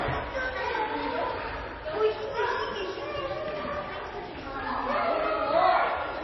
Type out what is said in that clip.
(no speech)